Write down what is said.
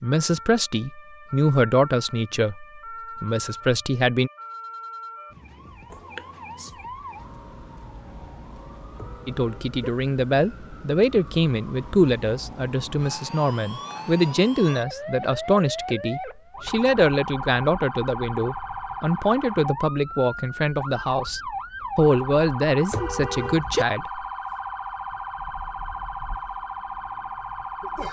Mrs. Presty knew her daughter's nature. Mrs. Presty had been He told Kitty to ring the bell. The waiter came in with 2 letters addressed to Mrs. Norman. With a gentleness that astonished Kitty, she led her little granddaughter to the window and pointed to the public walk in front of the house. "Whole world, there isn't such a good child,"